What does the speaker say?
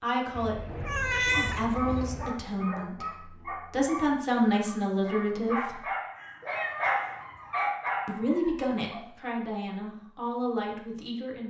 I call it Averil's Atonement. Doesn't that sound nice and alliterative? You've really begun it, cried Diana, all alight with eager interest.